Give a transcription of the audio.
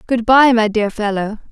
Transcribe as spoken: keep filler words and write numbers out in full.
Goodbye, my dear fellow.